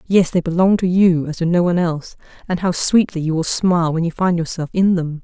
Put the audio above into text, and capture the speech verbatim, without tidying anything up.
Yes, they belong to you as to no one else, and how sweetly you will smile when you find yourself in them.